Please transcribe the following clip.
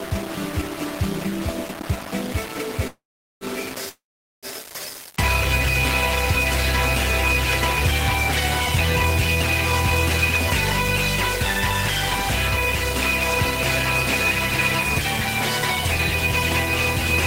(no speech)